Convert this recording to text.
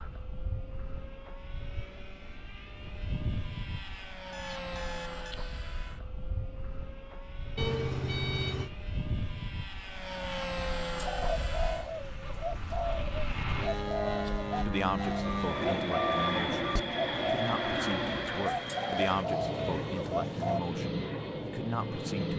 To the objects of both intellect and emotion, he could not proceed to his work. To the objects of both intellect and emotion, he could not proceed to